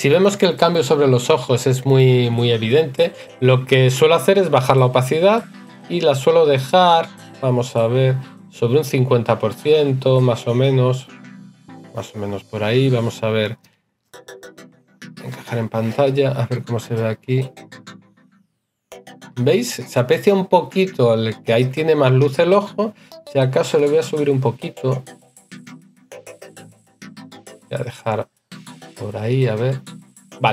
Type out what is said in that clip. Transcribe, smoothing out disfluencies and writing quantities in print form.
Si vemos que el cambio sobre los ojos es muy evidente, lo que suelo hacer es bajar la opacidad y la suelo dejar, vamos a ver, sobre un 50% más o menos por ahí. Vamos a ver, encajar en pantalla, a ver cómo se ve aquí. ¿Veis? Se aprecia un poquito el que ahí tiene más luz el ojo. Si acaso le voy a subir un poquito. Voy a dejar por ahí, a ver.